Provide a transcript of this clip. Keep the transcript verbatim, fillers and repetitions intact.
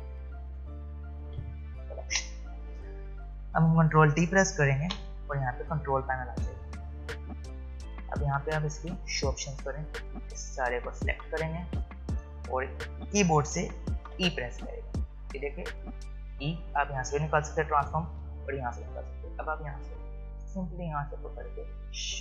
अब हम control T press करेंगे और यहाँ पे कंट्रोल पैनल आ जाएगा। अब यहाँ पे आप इसकी शो ऑप्शन करें, इस सारे को सिलेक्ट करेंगे और कीबोर्ड से ई प्रेस करेंगे। ये देखिए ई आप यहाँ से निकाल सकते हैं ट्रांसफॉर्म और यहाँ से निकाल सकते हैं। अब आप यहाँ से सिंपली यहाँ से पकड़ के